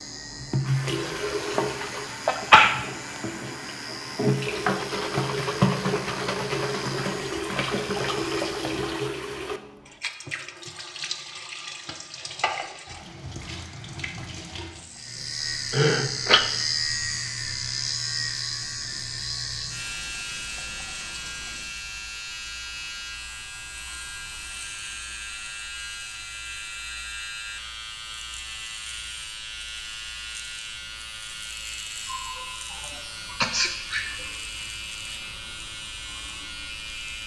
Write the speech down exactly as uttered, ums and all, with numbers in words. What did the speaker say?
(no speech)